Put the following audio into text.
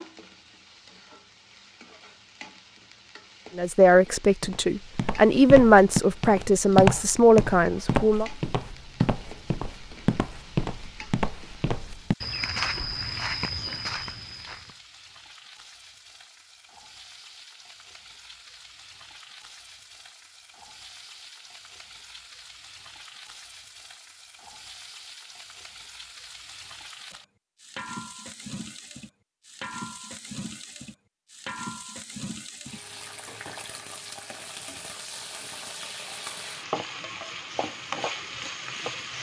as they are expected to, and even months of practice amongst the smaller kinds will not.